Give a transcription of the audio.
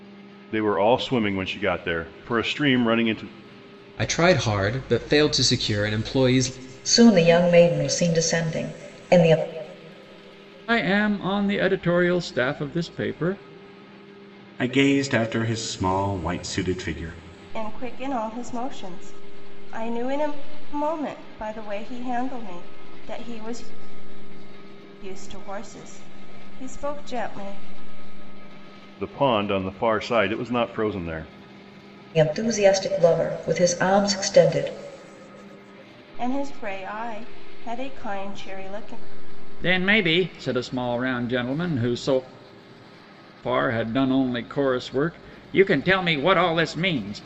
They were all swimming when she got there, for a stream running into... I tried hard, but failed to secure an employee's... Soon the young maiden was seen descending, and the... I am on the editorial staff of this paper. I gazed after his small, white-suited figure. And quick in all his motions. I knew in a moment, by the way he handled me, that he was used to horses. He spoke gently. The pond on the far side, it was not frozen there. The enthusiastic lover, with his arms extended. And his gray eye had a kind, cheery look. Then maybe, said a small, round gentleman who so far had done only chorus work, you can tell me what all this means.